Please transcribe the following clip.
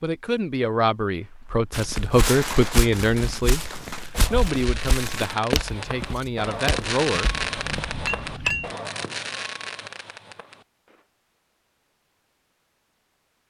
But it couldn't be a robbery, protested Hooker quickly and earnestly. Nobody would come into the house and take money out of that drawer.